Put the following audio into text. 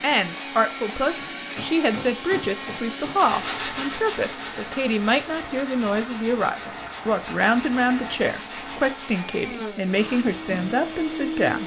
And, artful puss, she had set Bridget to sweep the hall, on purpose that Katy might not hear the noise of the arrival. She walked round and round the chair, questioning Katy, and making her stand up and sit down.